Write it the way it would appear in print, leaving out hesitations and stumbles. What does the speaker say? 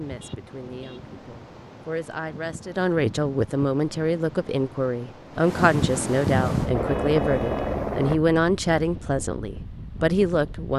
mist between the young people, for his eye rested on Rachel with a momentary look of inquiry, unconscious no doubt, and quickly averted, and he went on chatting pleasantly. But he looked